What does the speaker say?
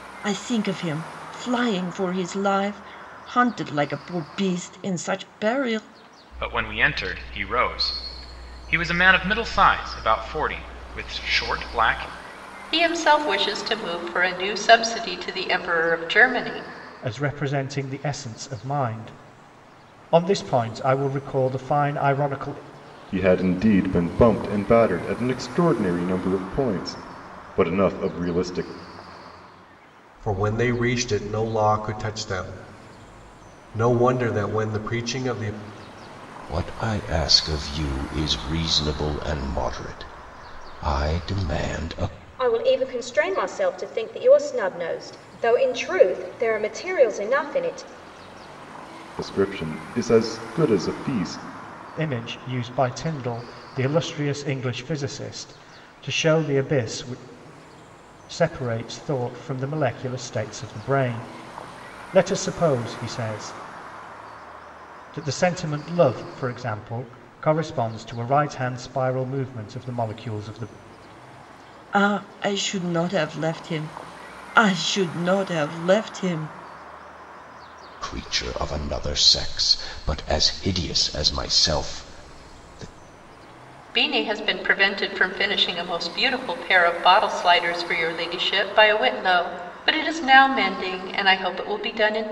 I think of him flying for his life, hunted like a poor beast in such peril. But when we entered, he rose. He was a man of middle size, about 40, with short black. He himself wishes to move for a new subsidy to the Emperor of Germany, as representing the essence of mind. On this point I will recall the fine ironical... He had indeed been bumped and battered at an extraordinary number of points, but enough of realistic. For when they reached it, no law could touch them. No wonder that when the preaching of the... What I ask of you is reasonable and moderate. I demand a... I will even constrain myself to think that you are snub-nosed, though in truth there are materials enough in it. Description is as good as a feast. Image used by Tyndall, the illustrious English physicist, to show the abyss which separates thought from the molecular states of the brain. Let us suppose, he says, that the sentiment love, for example, corresponds to a right-hand spiral movement of the molecules of the... Ah, I should not have left him. I should not have left him. Creature of another sex, but as hideous as myself. Beanie has been prevented from finishing a most beautiful pair of bottle sliders for your ladyship by a whitlow, but it is now mending, and I hope it will be done in